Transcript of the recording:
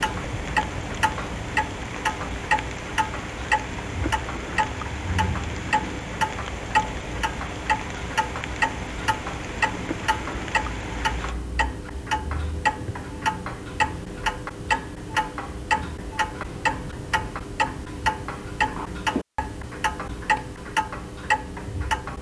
(no speech)